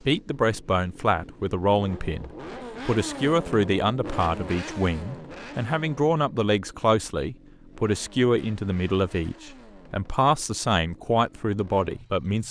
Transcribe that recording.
Beat the breastbone flat with a rolling pin. Put a skewer through the under part of each wing, and having drawn up the legs closely, put a skewer into the middle of each, and pass the same quite through the body, but mince